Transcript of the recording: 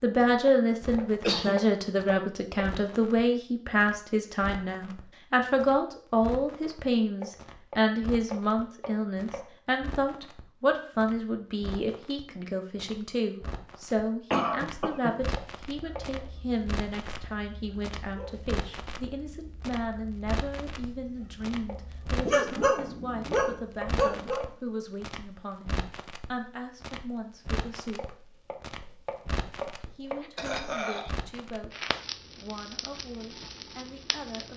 The badger listened with pleasure to the rabbit's account of the way he passed his time now, and forgot all his pains and his month's illness, and thought what fun it would be if he could go fishing too. So he asked the rabbit if he would take him the next time he went out to fish. The innocent man never even dreamed that it was not his wife but the badger who was waiting upon him, and asked at once for the soup. He went home and built 2 boats, one of wood and the other of